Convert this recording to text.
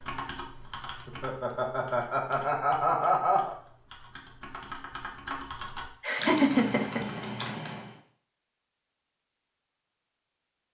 (no speech)